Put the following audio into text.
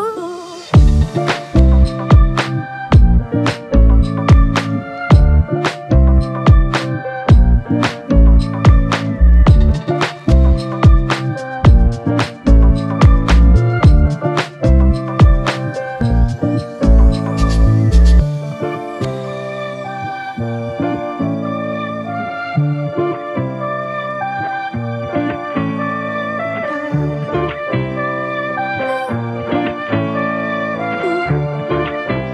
(no speech)